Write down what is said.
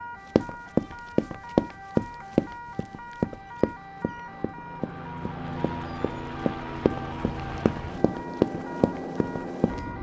(no speech)